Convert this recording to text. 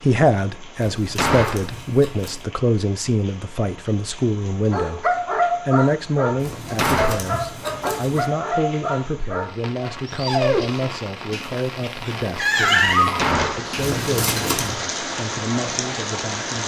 He had, as we suspected, witnessed the closing scene of the fight from the schoolroom window, and the next morning, after prayers, I was not wholly unprepared when Master Conway and myself were called up to the desk sitting behind him. It so filled and to the muscles of the back and